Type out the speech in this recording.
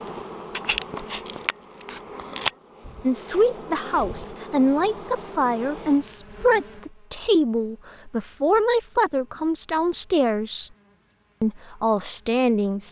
And sweep the house, and light the fire, and spread the table before my father comes downstairs. All standing